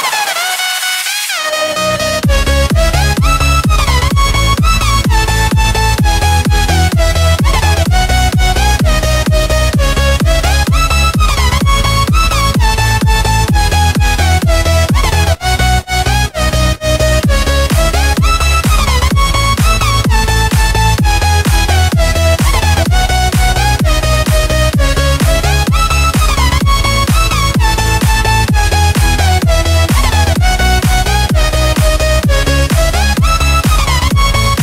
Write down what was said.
(no speech)